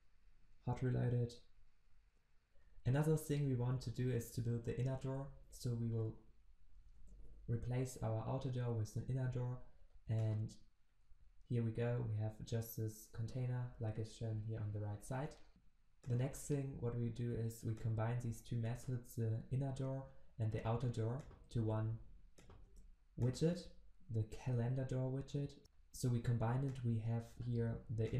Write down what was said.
hot related. Another thing we want to do is to build the inner door. So we will replace our outer door with an inner door, and here we go, we have just this container like it's shown here on the right side. The next thing what we do is we combine these two methods, the inner door and the outer door, to one widget, the calendar door widget. So we combine it, we have here the